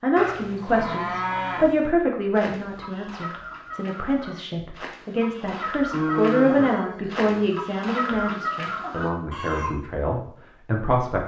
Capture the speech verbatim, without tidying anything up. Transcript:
I'm asking you questions, but you're perfectly right not to answer. It's an apprenticeship against that cursed quarter of an hour before the examining magistrate along the Caribou Trail, and Prospect